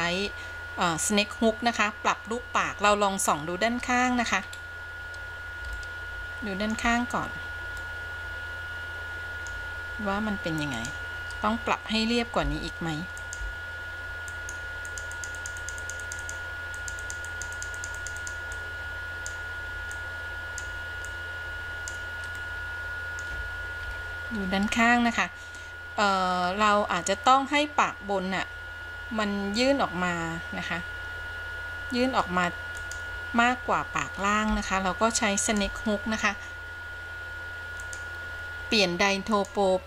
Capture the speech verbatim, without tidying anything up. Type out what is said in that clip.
สเน็กฮุกนะคะปรับรูปปากเราลองส่องดูด้านข้างนะคะดูด้านข้างก่อนว่ามันเป็นยังไงต้องปรับให้เรียบกว่านี้อีกไหมดูด้านข้างนะคะ เอ่อ เราอาจจะต้องให้ปากบนน่ะมันยื่นออกมานะคะยื่นออกมามากกว่าปากล่างนะคะเราก็ใช้สเน็กฮุกนะคะเปลี่ยนไดโทโป